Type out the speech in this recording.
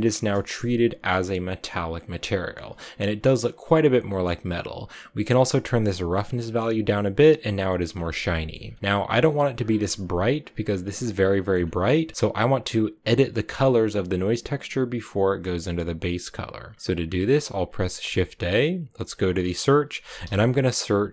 It is now treated as a metallic material, and it does look quite a bit more like metal. We can also turn this roughness value down a bit, and now it is more shiny. Now, I don't want it to be this bright because this is very, very bright, so I want to edit the colors of the noise texture before it goes into the base color. So to do this, I'll press Shift A, let's go to the search, and I'm going to search